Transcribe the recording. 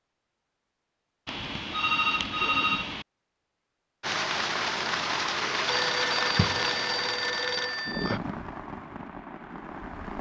(no speech)